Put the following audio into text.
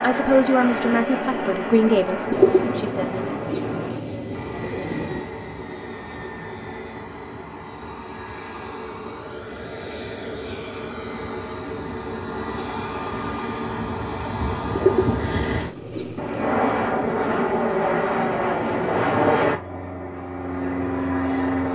"I suppose you are Mr. Matthew Cuthbert of Green Gables?" she said.